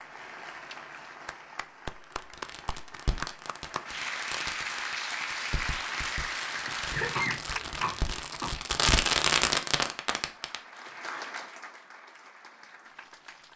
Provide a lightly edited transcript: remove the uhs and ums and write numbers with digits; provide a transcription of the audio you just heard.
(no speech)